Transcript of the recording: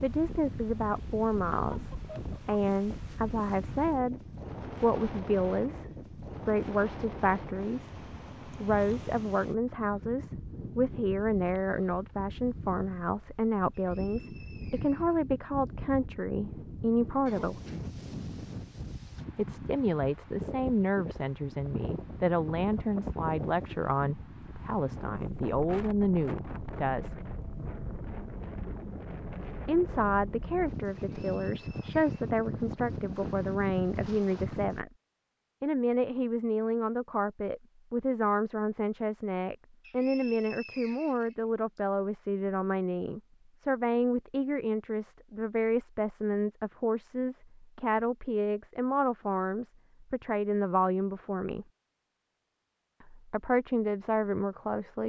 The distance is about 4 miles, and, as I have said, what with villas, great worsted factories, rows of workmen's houses, with here and there an old-fashioned farmhouse and outbuildings, it can hardly be called country any part of it. It stimulates the same nerve centers in me that a lantern slide lecture on Palestine, the Old and the New, does. Inside, the character of the pillars shows that they were constructed before the reign of Henry VII. In a minute he was kneeling on the carpet with his arms round Sancho's neck, and in a minute or two more the little fellow was seated on my knee, surveying with eager interest the various specimens of horses, cattle, pigs, and model farms portrayed in the volume before me. Approaching the observant more closely,